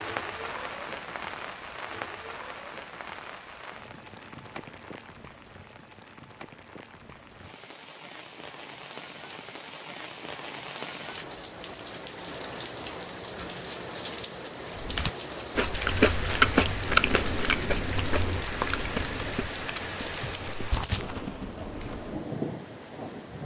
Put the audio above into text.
(no speech)